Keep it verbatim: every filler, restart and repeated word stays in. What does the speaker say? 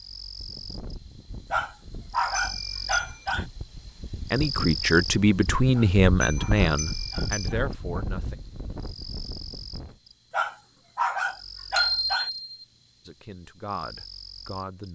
any creature to be between him and man, and therefore nothing. Is akin to God, God the